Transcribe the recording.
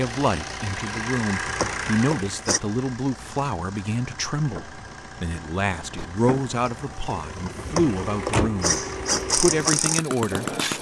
of light entered the room, he noticed that the little blue flower began to tremble. Then at last it rose out of the pot and flew about the room, put everything in order,